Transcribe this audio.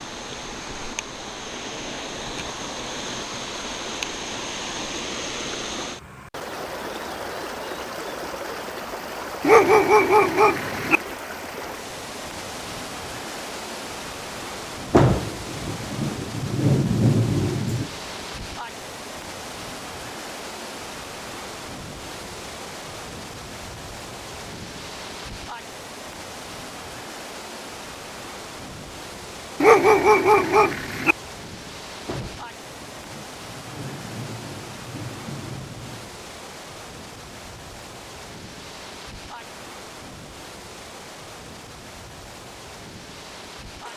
(no speech)